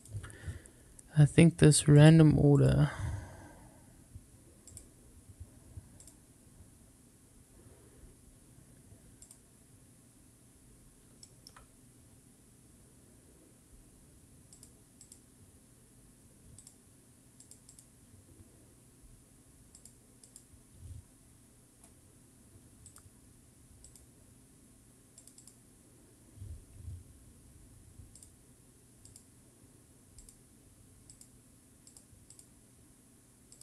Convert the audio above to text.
I think this random order